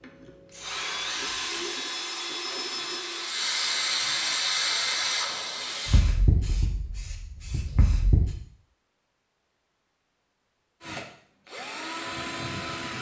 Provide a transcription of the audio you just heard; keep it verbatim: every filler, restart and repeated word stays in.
(no speech)